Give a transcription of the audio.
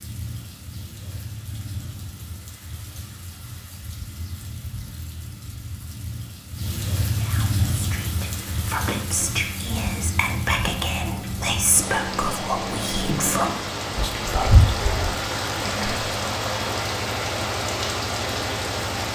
Months, 2 years, and back again, they spoke of what we hid from.